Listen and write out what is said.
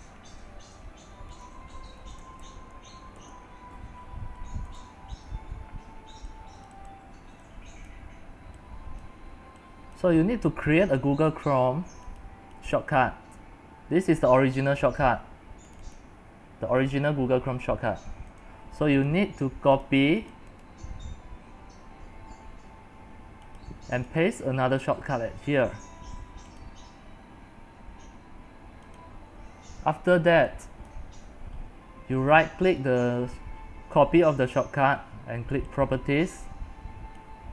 So you need to create a Google Chrome shortcut. This is the original shortcut, the original Google Chrome shortcut. So you need to copy and paste another shortcut here. After that, you right click the copy of the shortcut and click Properties,